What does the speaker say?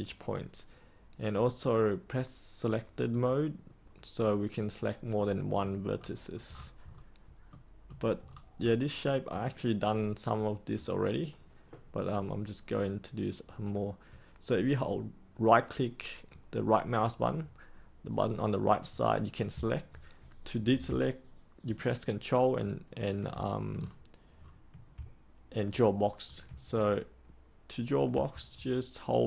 each point. And also press selected mode, so we can select more than one vertices. But yeah, this shape I actually done some of this already, but I'm just going to do some more. So if you hold right click the right mouse button, the button on the right side, you can select. To deselect, you press Control and draw a box. So to draw a box, just hold